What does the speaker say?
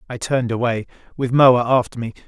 I turned away, with Moa after me,